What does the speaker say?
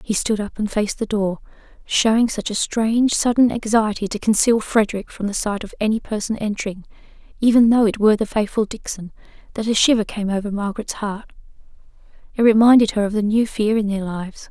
He stood up and faced the door, showing such a strange, sudden anxiety to conceal Frederick from the sight of any person entering, even though it were the faithful Dixon, that a shiver came over Margaret's heart. It reminded her of the new fear in their lives.